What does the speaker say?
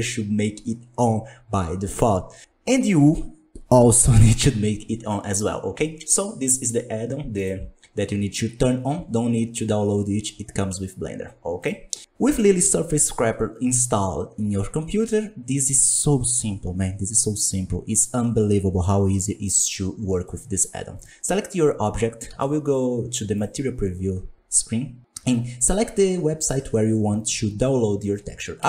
should make it on by default, and you also need to make it on as well. Okay, so this is the add-on that you need to turn on. Don't need to download it comes with Blender. Okay, with Lily Surface Scraper installed in your computer, this is so simple, man. This is so simple. It's unbelievable how easy it is to work with this add-on. Select your object. I will go to the material preview screen and select the website where you want to download your texture.